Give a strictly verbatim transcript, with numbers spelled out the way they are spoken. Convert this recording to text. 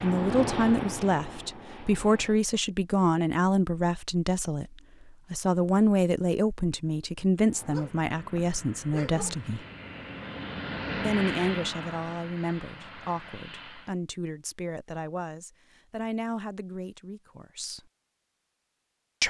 In the little time that was left, before Teresa should be gone and Alan bereft and desolate, I saw the one way that lay open to me to convince them of my acquiescence in their destiny. Then in the anguish of it all, I remembered, awkward, untutored spirit that I was, that I now had the great recourse.